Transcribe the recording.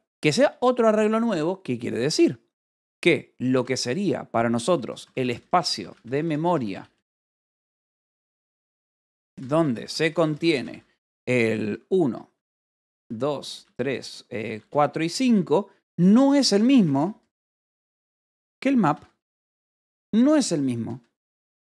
Que sea otro arreglo nuevo, ¿qué quiere decir? Que lo que sería para nosotros el espacio de memoria donde se contiene el 1, 2, 3, 4 y 5, no es el mismo que el map. No es el mismo.